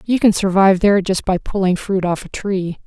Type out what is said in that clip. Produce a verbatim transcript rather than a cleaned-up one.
You can survive there just by pulling fruit off a tree.